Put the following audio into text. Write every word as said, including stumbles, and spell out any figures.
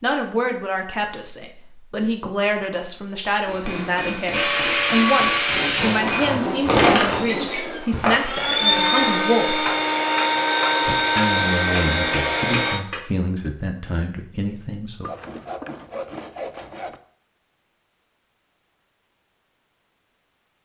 Not a word would our captive say, but he glared at us from the shadow of his matted hair, and once, when my hand seemed to be in his reach, he snapped at it like a hungry wolf. Did he have feelings at that time to anything so...